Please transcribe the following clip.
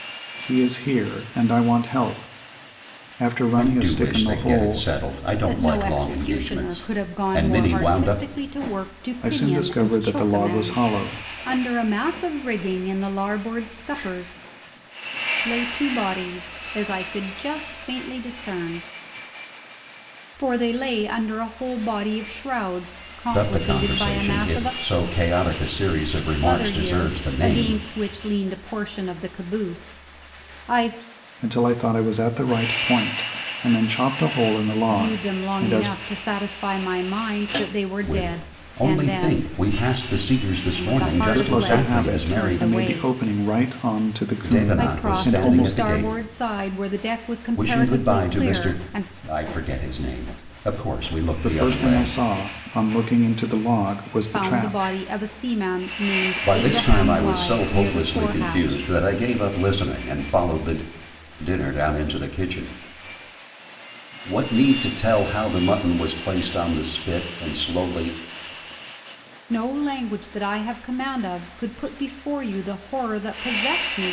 He is here, and I want help. After running a stick in the hole, I don't like long engagements, and Minnie wound up. I soon discovered that the log was hollow. Under a mass of rigging in the larboard scuppers lay 2 bodies, as I could just faintly discern, for they lay under a whole body of shrouds, complicated by a mass of so chaotic a series of remarks deserves the name, against which leaned a portion of the caboose. Until I thought I was at the right point, and then chopped a hole in the log. Viewed them long enough to satisfy my mind that they were dead. Only think, we passed the Cedars this morning just as Mary. I made the opening right on to the coon. I crossed to the starboard side where the deck was comparatively goodbye clear. To Mr. I forget his name. Of course, we looked the other way. The first thing I saw, on looking into the log, was the trap. Found the body of a seaman named By this time I was so hopelessly confused that I gave up listening and followed the dinner down into the kitchen. What need to tell how the mutton was placed on the spit and slowly... No language that I have command of could put before you the horror that possessed me